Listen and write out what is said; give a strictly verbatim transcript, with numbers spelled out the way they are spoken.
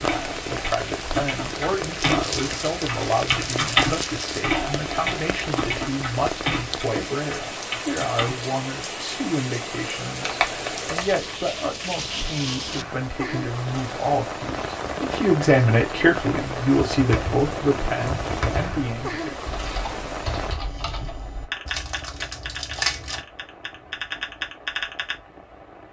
The Project Plan Oregon style is seldom allowed to be such a state, and the combination of the two must be quite rare. There are one or two indications, and yet the utmost pains has been taken to remove all clues. If you examine it carefully, you will see that both the pen and the ink